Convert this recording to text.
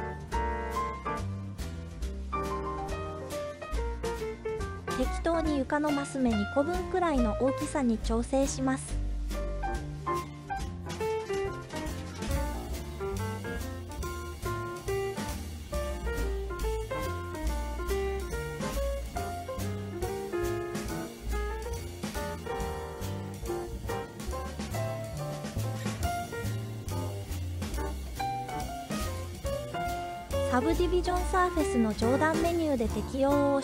適当に床のマス目2個分くらいの大きさに調整します。サブディビジョンサーフェスの上段メニューで適用を